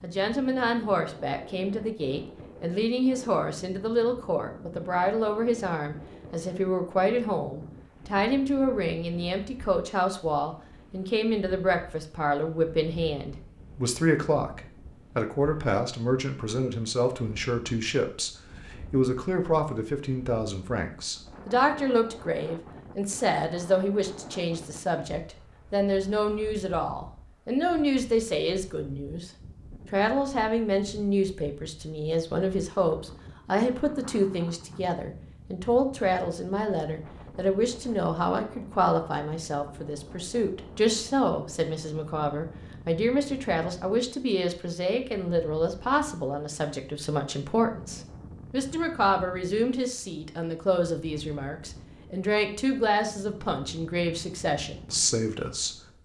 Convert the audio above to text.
A gentleman on horseback came to the gate, and leading his horse into the little court with the bridle over his arm, as if he were quite at home, tied him to a ring in the empty coach-house wall, and came into the breakfast parlor, whip in hand. It was 3 o'clock. At 1:15, a merchant presented himself to insure 2 ships. It was a clear profit of 15,000 francs. The doctor looked grave, and said, as though he wished to change the subject, "Then there's no news at all. And no news, they say, is good news." Traddles having mentioned newspapers to me as one of his hopes, I had put the 2 things together, and told Traddles in my letter that I wished to know how I could qualify myself for this pursuit. "Just so," said Mrs. Micawber. "My dear Mr. Traddles, I wish to be as prosaic and literal as possible on a subject of so much importance." Mr. Micawber resumed his seat on the close of these remarks, and drank 2 glasses of punch in grave succession. Saved us.